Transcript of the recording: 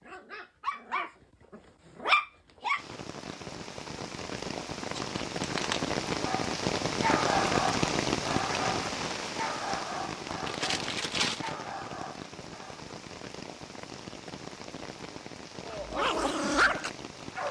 (no speech)